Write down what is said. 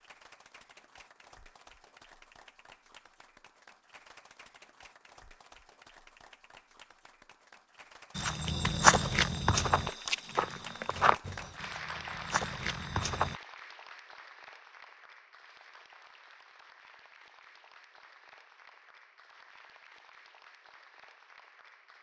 (no speech)